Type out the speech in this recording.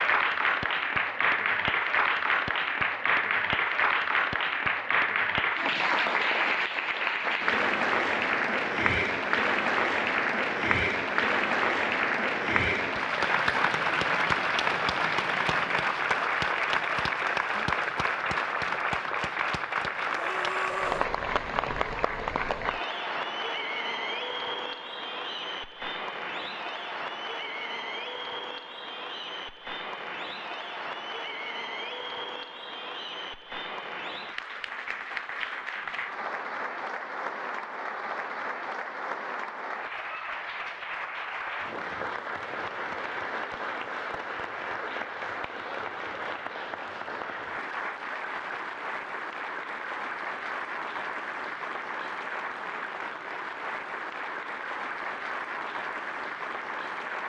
(no speech)